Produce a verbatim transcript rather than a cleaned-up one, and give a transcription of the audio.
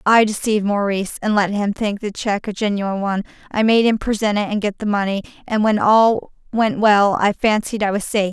I deceived Maurice and let him think the check a genuine one. I made him present it and get the money, and when all went well, I fancied I was safe.